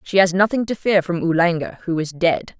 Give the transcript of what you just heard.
She has nothing to fear from Ulanga, who is dead.